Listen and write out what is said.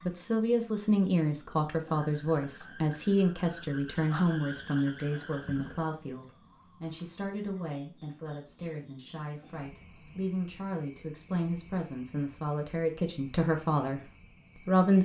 But Sylvia's listening ears caught her father's voice as he and Kester returned homewards from their day's work in the plow field, and she started away and fled upstairs in shy fright, leaving Charlie to explain his presence in the solitary kitchen to her father. Robin's